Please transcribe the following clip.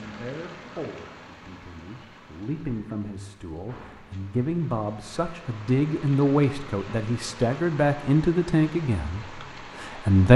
There Ford, he continued, leaping from his stool and giving Bob such a dig in the waistcoat that he staggered back into the tank again, and